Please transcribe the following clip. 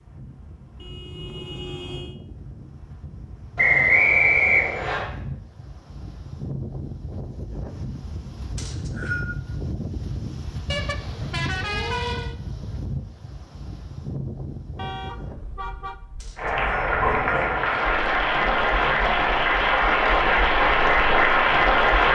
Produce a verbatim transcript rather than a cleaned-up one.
(no speech)